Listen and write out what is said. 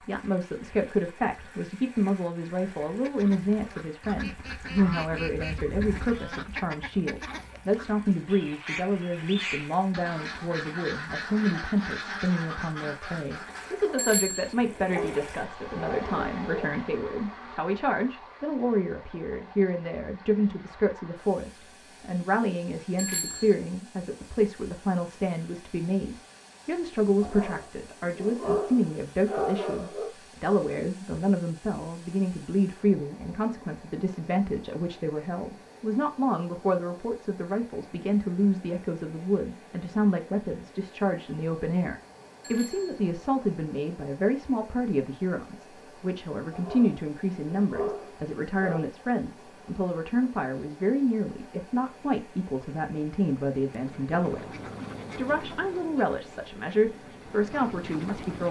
The utmost that the scout could effect was to keep the muzzle of his rifle a little in advance of his friend. However, it answered every purpose of the charmed shield. Without stopping to breathe, the Gallagher leaped in long bounds toward the wood, like so many panthers springing upon their prey. This is a subject that might better be discussed at another time, returned Hayward. Shall we charge? Then a warrior appeared, here and there, driven to the skirts of the forest, and rallying as he entered the clearing, as at the place where the final stand was to be made. Here the struggle was protracted, arduous, and seemingly of doubtful issue. The Delawares, though none of them fell, beginning to bleed freely, in consequence of the disadvantage at which they were held. It was not long before the reports of the rifles began to lose the echoes of the woods, and to sound like weapons discharged in the open air. It would seem that the assault had been made by a very small party of the Hurons, which, however, continued to increase in numbers, as it retired on its friends, until the return fire was very nearly, if not quite, equal to that maintained by the advancing Delawares. To Rush, I little relished such a measure, for a scalp or two must be thrown